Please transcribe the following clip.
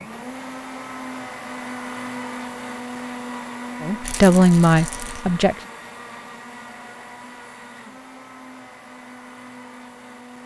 Doubling my objective.